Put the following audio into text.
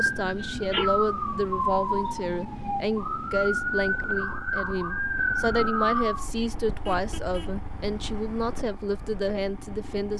This time she had lowered the revolver in terror and gazed blankly at him, so that he might have seized her twice over, and she would not have lifted her hand to defend herself.